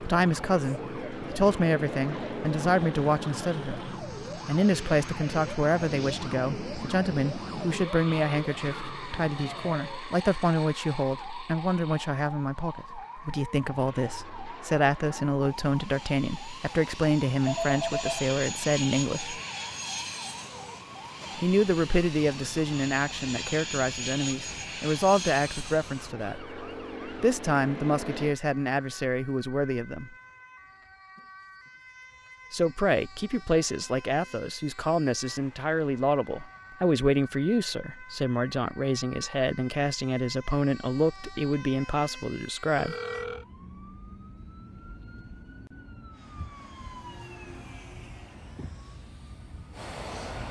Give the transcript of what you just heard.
I am his cousin. He told me everything, and desired me to watch instead of her. And in this place they can talk wherever they wish to go. The gentleman, who should bring me a handkerchief tied at each corner, like that one which you hold, and one which I have in my pocket. What do you think of all this? Said Athos in a low tone to D'Artagnan, after explaining to him in French what the sailor had said in English. He knew the rapidity of decision and action that characterized his enemies, and resolved to act with reference to that. This time, the Musketeers had an adversary who was worthy of them. So pray, keep your places, like Athos, whose calmness is entirely laudable. I was waiting for you, sir, said Mordaunt, raising his head and casting at his opponent a look it would be impossible to describe.